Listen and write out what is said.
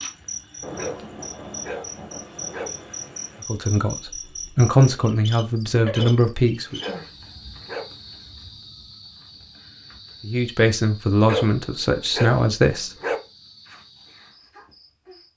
Appleton got, and consequently have observed a number of peaks. A huge basin for the lodgement of such snow as this.